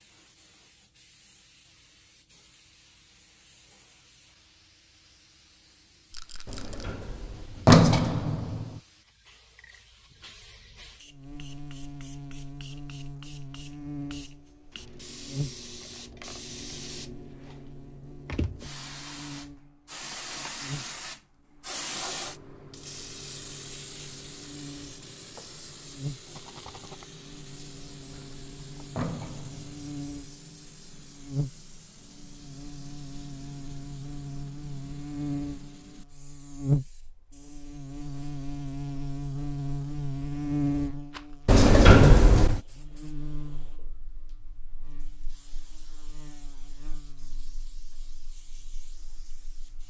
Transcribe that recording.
(no speech)